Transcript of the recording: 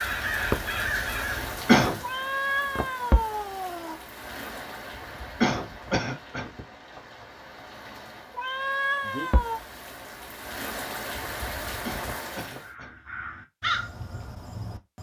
(no speech)